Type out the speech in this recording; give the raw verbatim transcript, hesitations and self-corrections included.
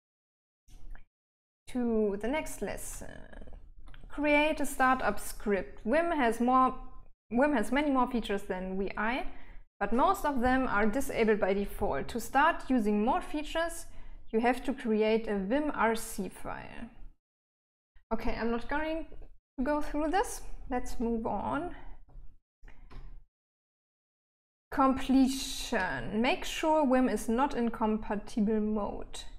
to the next lesson. Create a startup script. Vim has more Vim has many more features than V I, but most of them are disabled by default. To start using more features, you have to create a Vim R C file. Okay, I'm not going to go through this. Let's move on. Completion. Make sure Vim is not in compatible mode.